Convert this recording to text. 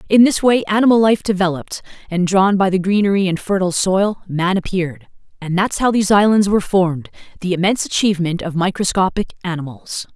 In this way, animal life developed, and drawn by the greenery and fertile soil, man appeared. And that's how these islands were formed, the immense achievement of microscopic animals.